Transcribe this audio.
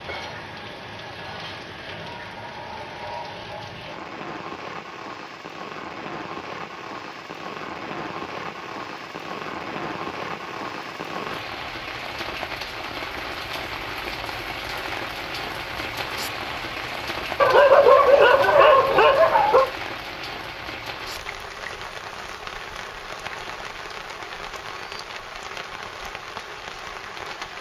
(no speech)